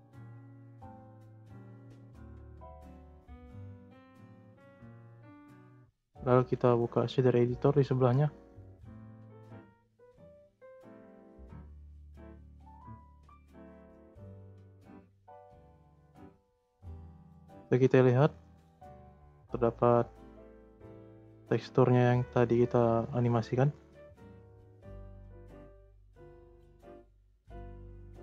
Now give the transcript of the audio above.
Lalu kita buka shader editor di sebelahnya. Kita lihat terdapat teksturnya yang tadi kita animasikan.